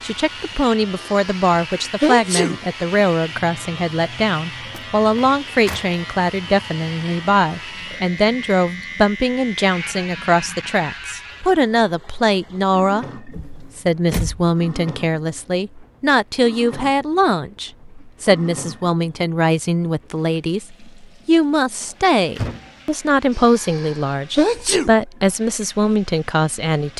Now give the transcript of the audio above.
She checked the pony before the bar which the flagman at the railroad crossing had let down, while a long freight train clattered deafeningly by, and then drove bumping and jouncing across the tracks. "Put another plate, Nora," said Mrs. Wilmington carelessly. "Not till you've had lunch," said Mrs. Wilmington, rising with the ladies. "You must stay." It was not imposingly large, but as Mrs. Wilmington caused Annie